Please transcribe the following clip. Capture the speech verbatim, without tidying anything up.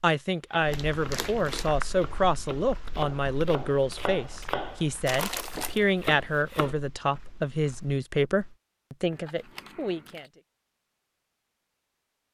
"I think I never before saw so cross a look on my little girl's face," he said, peering at her over the top of his newspaper. "Think of it, we can't